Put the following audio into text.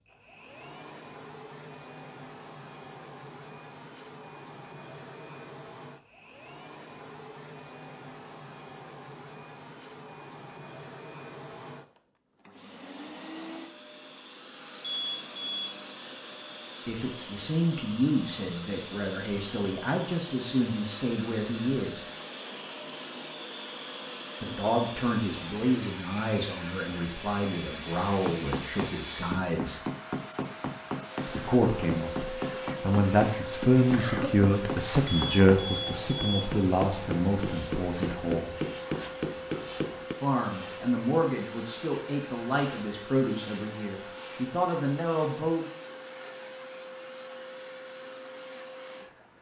If it's the same to you, said Vic rather hastily, I'd just as soon he stayed where he is. The dog turned his blazing eyes on her and replied with a growl that shook his sides. The cord came off, and when that was firmly secured, a second jerk was to signal off the last and most important haul. Farms and the mortgage would still ache the life of his produce every year. He thought of the narrow boat